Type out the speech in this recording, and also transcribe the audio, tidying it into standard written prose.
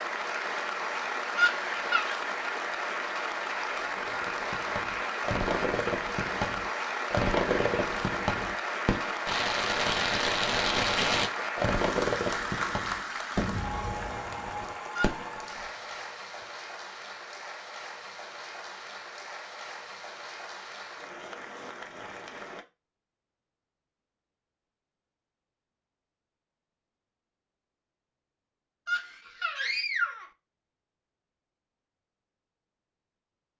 (no speech)